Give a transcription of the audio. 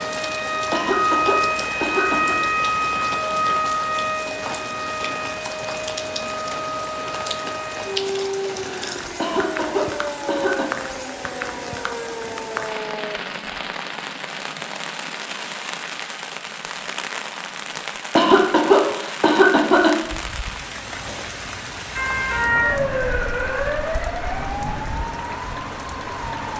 (no speech)